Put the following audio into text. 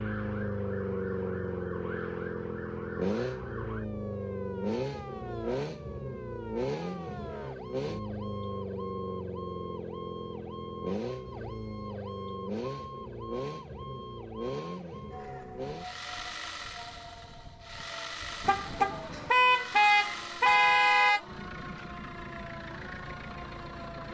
(no speech)